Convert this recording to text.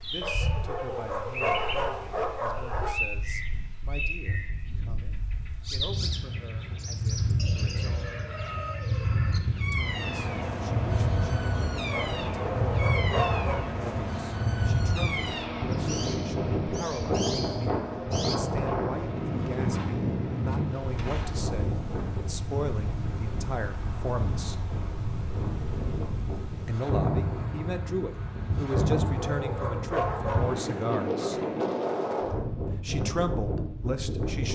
This took her by the hand hardly, as one who says, "My dear, come in." It opened for her as if for its own. She trembled with association, paralyzed with fear, would stand white and gasping, not knowing what to say, and spoiling the entire performance. In the lobby, he met Druid, who was just returning from a trip for more cigars. She trembled lest she should